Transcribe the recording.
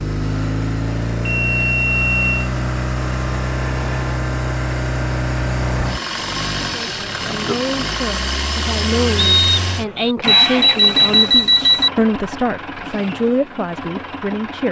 I'm going ashore without knowing it, and anchor safely on the beach. Turn with a start, signed Juliet Crosby, grinning cheerfully.